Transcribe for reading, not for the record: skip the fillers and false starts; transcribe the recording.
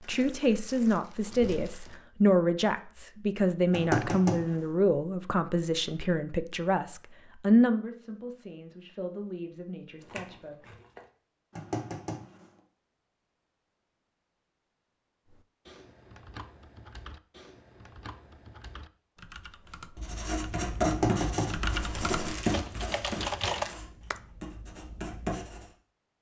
True taste is not fastidious, nor rejects, because they may not come within the rule of composition pure and picturesque, unnumbered simple scenes which fill the leaves of nature's sketchbook.